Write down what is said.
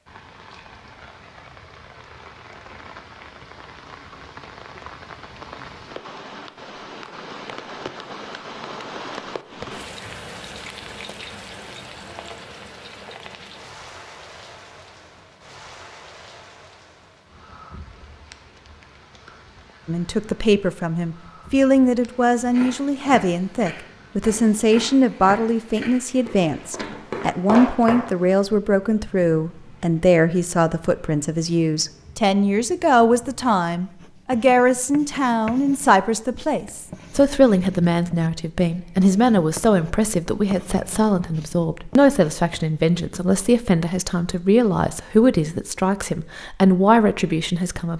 And took the paper from him, feeling that it was unusually heavy and thick. With a sensation of bodily faintness he advanced. At one point the rails were broken through, and there he saw the footprints of his ewes. 10 years ago was the time. A garrison town in Cyprus the place. So thrilling had the man's narrative been, and his manner was so impressive that we had sat silent and absorbed. No satisfaction in vengeance unless the offender has time to realize who it is that strikes him, and why retribution has come